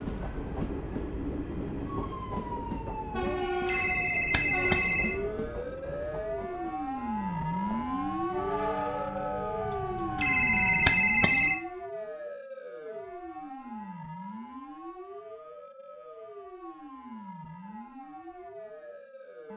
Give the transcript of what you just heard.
(no speech)